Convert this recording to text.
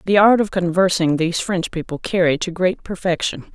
The art of conversing these French people carried to great perfection.